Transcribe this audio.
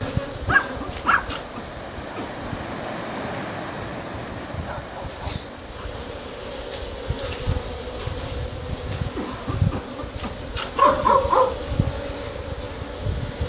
(no speech)